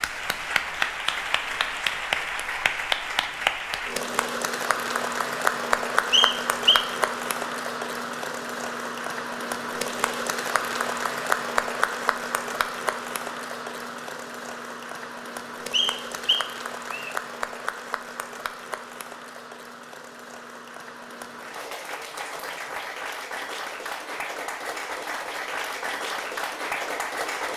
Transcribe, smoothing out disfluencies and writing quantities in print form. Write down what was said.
(no speech)